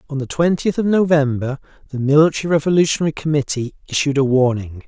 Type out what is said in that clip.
On the 20th of November, the Military Revolutionary Committee issued a warning.